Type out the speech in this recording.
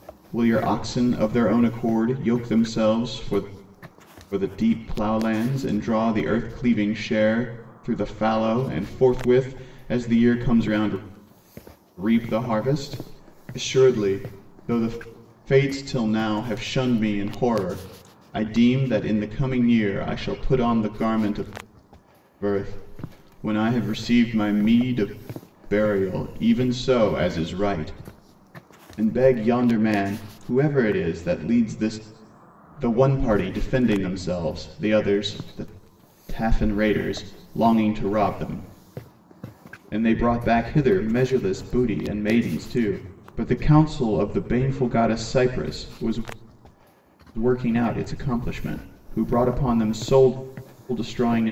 Will your oxen of their own accord yoke themselves for the deep ploughlands, and draw the earth-cleaving share through the fallow, and forthwith, as the year comes round, reap the harvest? Assuredly, though the fates till now have shunned me in horror, I deem that in the coming year I shall put on the garment of birth, when I have received my meed of burial, even so as is right, and beg yonder man, whoever it is that leads the one party defending themselves, the others, the Taffin raiders, longing to rob them. And they brought back hither measureless booty, and maidens too. But the counsel of the baneful goddess Cyprus was working out its accomplishment, who brought upon them soul-destroying